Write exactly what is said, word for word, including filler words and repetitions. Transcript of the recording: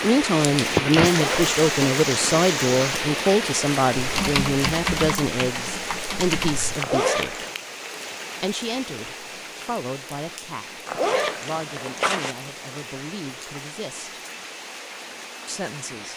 Meantime, the man had pushed open a little side door and called to somebody to bring him half a dozen eggs and a piece of beefsteak. And she entered, followed by a cat, larger than any I had ever believed could exist. Sentences.